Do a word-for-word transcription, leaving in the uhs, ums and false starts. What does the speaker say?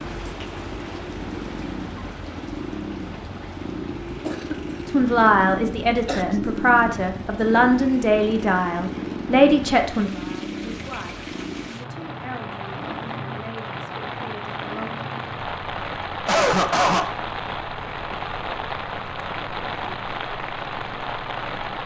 Chetwynd Lyle is the editor and proprietor of the London Daily Dial. Lady Chetwynd Lyle and his wife, and the two elderly London ladies who appeared at the Royal